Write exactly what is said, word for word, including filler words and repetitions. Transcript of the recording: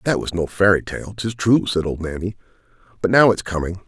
"That was no fairy tale, 'tis true," said Old Nanny. "But now it's coming.